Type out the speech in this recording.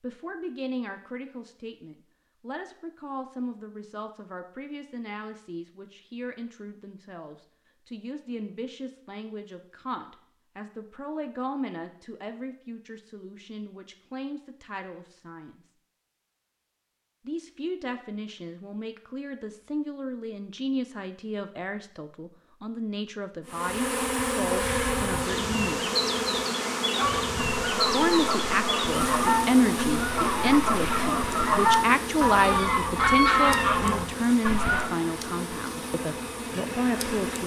Before beginning our critical statement, let us recall some of the results of our previous analyses which here intrude themselves, to use the ambitious language of Kant, as the prolegomena to every future solution which claims the title of science. These few definitions will make clear the singularly ingenious idea of Aristotle on the nature of the body, soul, and other beings. Form is the actual, the energy, the entity, which actualizes the potential and determines the final compound.